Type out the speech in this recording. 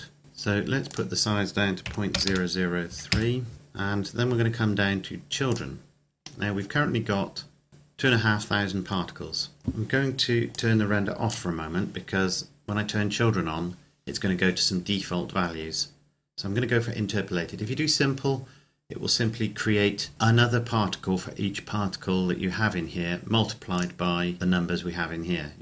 So let's put the size down to 0.003, and then we're going to come down to children. Now we've currently got 2,500 particles. I'm going to turn the render off for a moment because when I turn children on, it's going to go to some default values. So I'm going to go for interpolated. If you do simple, it will simply create another particle for each particle that you have in here multiplied by the numbers we have in here.